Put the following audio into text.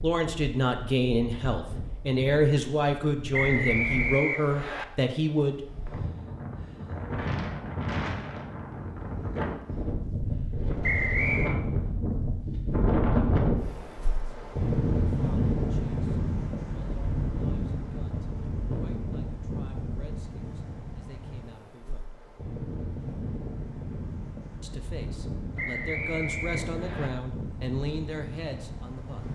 Lawrence did not gain in health, and ere his wife could join him, he wrote her that he would to face, let their guns rest on the ground, and lean their heads on the butt.